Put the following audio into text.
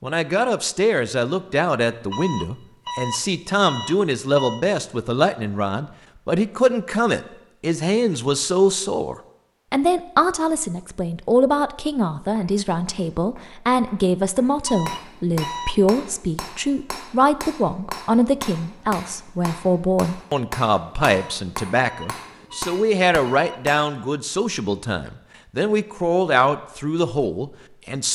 When I got upstairs, I looked out at the window and see Tom doing his level best with the lightning rod, but he couldn't come it. His hands were so sore. And then Aunt Allison explained all about King Arthur and his round table and gave us the motto, live pure, speak truth, right the wrong, honor the king, else wherefore born. Corncob pipes and tobacco, so we had a right down good sociable time. Then we crawled out through the hole and